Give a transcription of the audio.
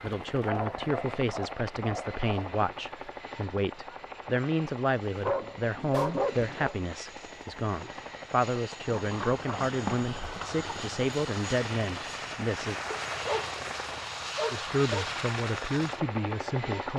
Little children with tearful faces pressed against the pane watch and wait. Their means of livelihood, their home, their happiness is gone. Fatherless children, broken-hearted women, sick, disabled, and dead men. This is disturbance from what appears to be a simple